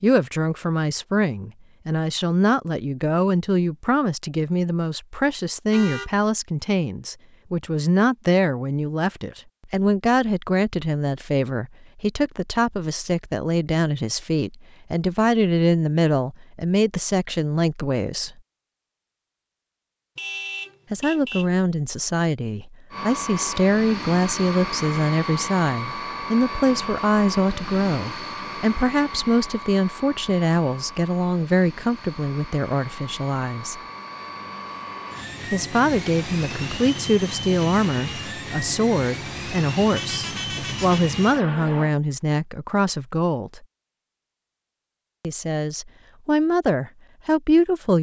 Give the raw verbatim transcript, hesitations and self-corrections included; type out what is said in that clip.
You have drunk from my spring, and I shall not let you go until you promise to give me the most precious thing your palace contains, which was not there when you left it." And when God had granted him that favor, he took the top of a stick that lay down at his feet, and divided it in the middle, and made the section lengthways. As I look around in society, I see starry, glassy ellipses on every side, in the place where eyes ought to grow, and perhaps most of the unfortunate owls get along very comfortably with their artificial eyes. His father gave him a complete suit of steel armor, a sword, and a horse, while his mother hung round his neck a cross of gold. He says, "Why, mother, how beautiful